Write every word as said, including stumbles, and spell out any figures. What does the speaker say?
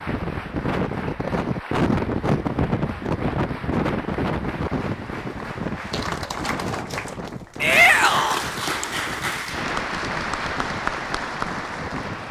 (no speech)